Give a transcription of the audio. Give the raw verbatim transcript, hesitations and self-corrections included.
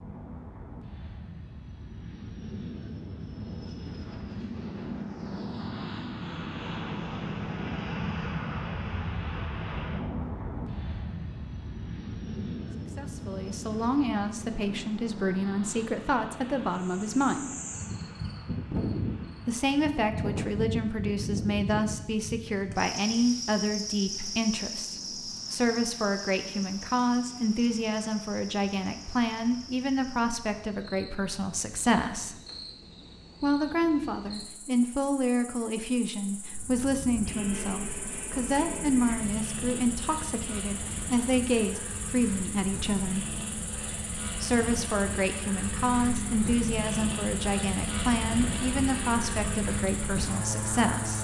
Successfully, so long as the patient is brooding on secret thoughts at the bottom of his mind. The same effect which religion produces may thus be secured by any other deep interest. Service for a great human cause, enthusiasm for a gigantic plan, even the prospect of a great personal success. While the grandfather, in full lyrical effusion, was listening to himself, Cosette and Marius grew intoxicated as they gazed freely at each other. Service for a great human cause, enthusiasm for a gigantic plan, even the prospect of a great personal success.